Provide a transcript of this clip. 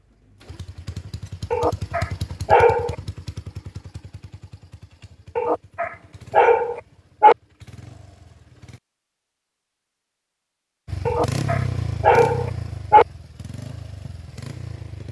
(no speech)